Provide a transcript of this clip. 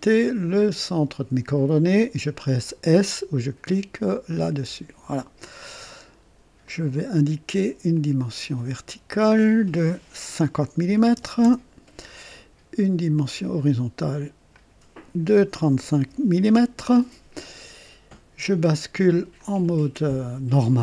ajouter le centre de mes coordonnées. Je presse S ou je clique là-dessus. Voilà. Je vais indiquer une dimension verticale de 50 mm, une dimension horizontale de 35 mm. Je bascule en mode normal.